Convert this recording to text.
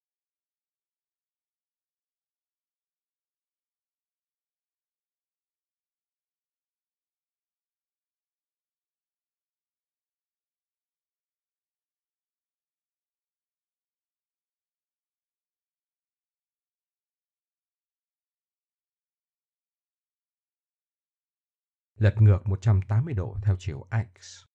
Lật ngược 180 độ theo chiều X.